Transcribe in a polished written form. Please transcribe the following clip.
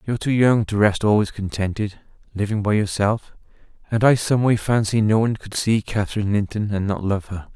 You're too young to rest always contented, living by yourself, and I some way fancy no one could see Catherine Linton and not love her.